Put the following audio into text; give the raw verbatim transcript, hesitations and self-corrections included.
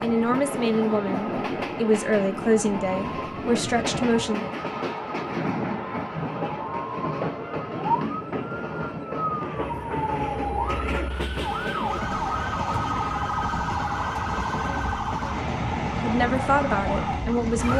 An enormous man and woman, it was early closing day, were stretched motionless. I'd never thought about it, and what was more,